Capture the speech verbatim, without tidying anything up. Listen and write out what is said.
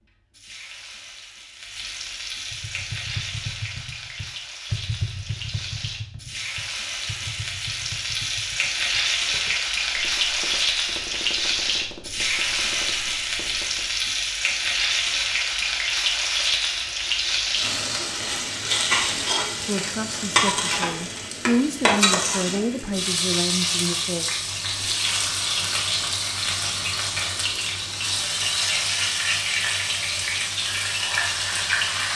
Trust and secretary. When you sit on the floor, all the pages relating to your book.